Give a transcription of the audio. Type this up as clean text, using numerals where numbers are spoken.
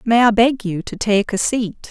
May I beg you to take a seat?